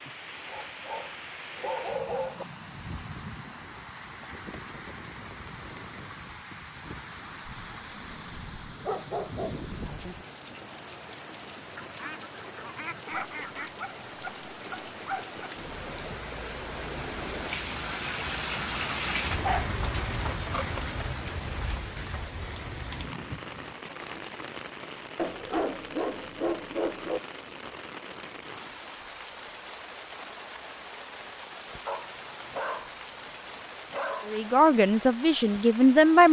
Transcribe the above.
Gargons of vision given them by